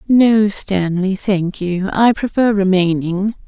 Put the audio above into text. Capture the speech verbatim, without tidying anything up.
No, Stanley, thank you. I prefer remaining.